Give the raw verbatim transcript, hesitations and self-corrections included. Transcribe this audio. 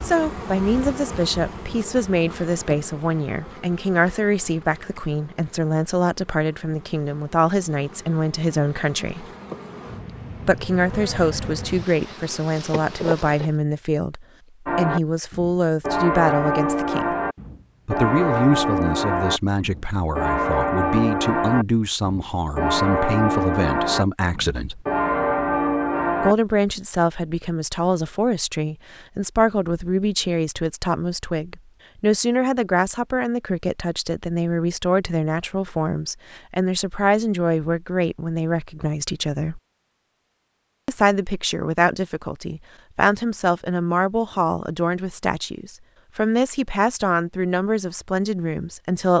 So, by means of this bishop, peace was made for the space of one year, and King Arthur received back the queen, and Sir Launcelot departed from the kingdom with all his knights and went to his own country. But King Arthur's host was too great for Sir Launcelot to abide him in the field, and he was full loath to do battle against the king. But the real usefulness of this magic power, I thought, would be to undo some harm, some painful event, some accident. Golden Branch itself had become as tall as a forest tree, and sparkled with ruby cherries to its topmost twig. No sooner had the grasshopper and the cricket touched it than they were restored to their natural forms, and their surprise and joy were great when they recognized each other. Beside the picture, without difficulty, found himself in a marble hall adorned with statues. From this he passed on through numbers of splendid rooms, until